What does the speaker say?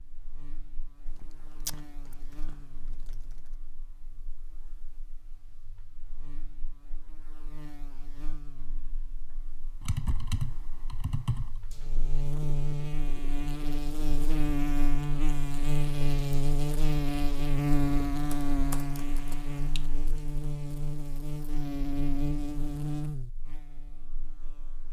(no speech)